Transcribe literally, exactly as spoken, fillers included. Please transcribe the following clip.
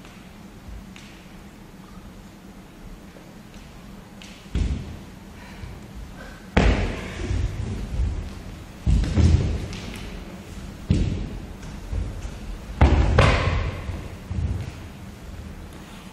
(no speech)